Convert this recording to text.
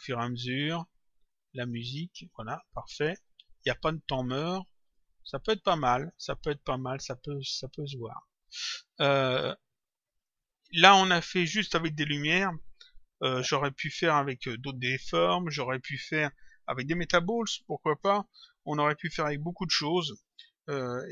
au fur et à mesure. La musique, voilà, parfait. Il n'y a pas de temps mort. Ça peut être pas mal, ça peut se voir. Là, on a fait juste avec des lumières. J'aurais pu faire avec d'autres déformes, j'aurais pu faire avec des metaballs, pourquoi pas. On aurait pu faire avec beaucoup de choses.